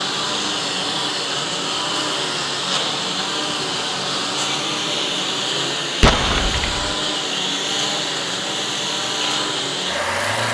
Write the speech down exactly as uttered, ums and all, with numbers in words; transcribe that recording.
(no speech)